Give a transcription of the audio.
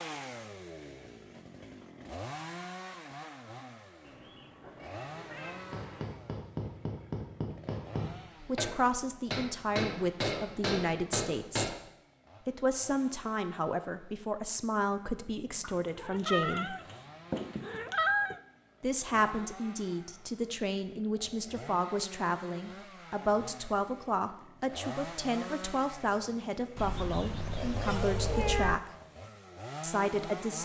which crosses the entire width of the United States. It was some time, however, before a smile could be extorted from Jane. This happened indeed to the train in which Mr. Fogg was traveling. About 12 o'clock, a troop of 10 or 12,000 head of buffalo encumbered the track. Sighted a